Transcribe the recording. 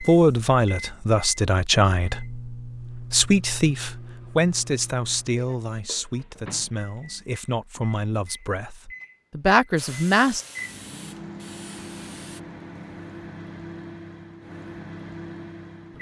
Forward violet, thus did I chide. Sweet thief, whence didst thou steal thy sweet that smells, if not from my love's breath? The backers of mass.